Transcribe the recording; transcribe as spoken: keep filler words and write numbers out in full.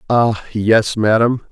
Ah, yes, madam.